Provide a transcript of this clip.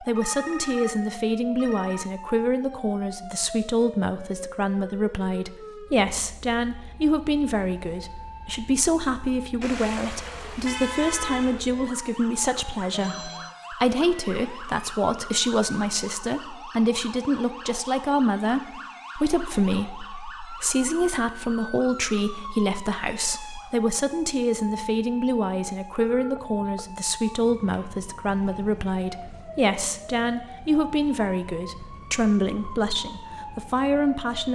There were sudden tears in the fading blue eyes and a quiver in the corners of the sweet old mouth as the grandmother replied, "Yes, Jan, you have been very good. I should be so happy if you would wear it. It is the first time a jewel has given me such pleasure. I'd hate her, that's what, if she wasn't my sister, and if she didn't look just like our mother. Wait up for me." Seizing his hat from the hall tree, he left the house. There were sudden tears in the fading blue eyes and a quiver in the corners of the sweet old mouth as the grandmother replied, "Yes, Jan, you have been very good." Trembling, blushing, the fire and passion